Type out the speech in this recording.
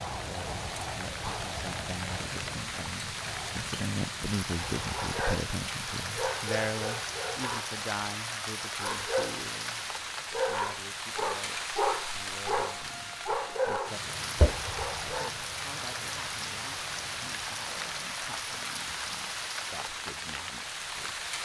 Verily, even for dying, vividly to you, and to keep it right,